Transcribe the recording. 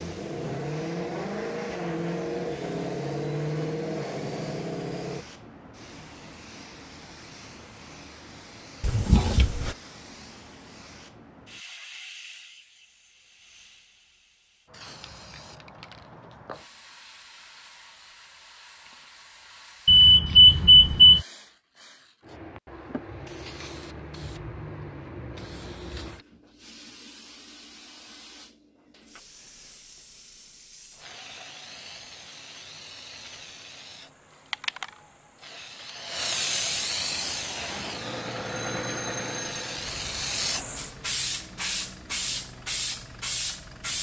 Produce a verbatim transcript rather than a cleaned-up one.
(no speech)